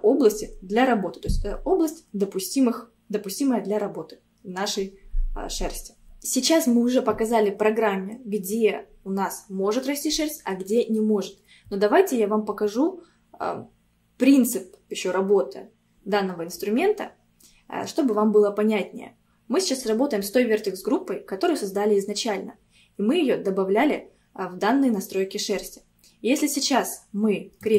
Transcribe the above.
области для работы. То есть область допустимая для работы нашей шерсти. Сейчас мы уже показали программе, где у нас может расти шерсть, а где не может. Но давайте я вам покажу принцип еще работы данного инструмента, чтобы вам было понятнее. Мы сейчас работаем с той вертекс-группой, которую создали изначально, и мы ее добавляли в данные настройки шерсти. Если сейчас мы